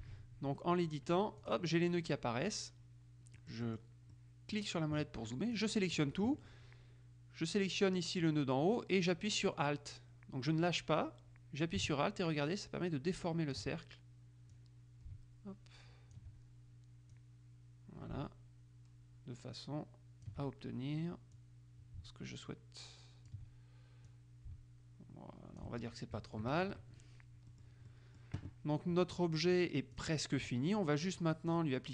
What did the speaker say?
Donc en l'éditant, hop, j'ai les nœuds qui apparaissent. Je clique sur la molette pour zoomer, je sélectionne tout. Je sélectionne ici le nœud d'en haut et j'appuie sur Alt. Donc je ne lâche pas, j'appuie sur Alt et regardez, ça permet de déformer le cercle. Hop. Voilà. De façon à obtenir ce que je souhaite. Voilà, on va dire que c'est pas trop mal. Donc notre objet est presque fini. On va juste maintenant lui appliquer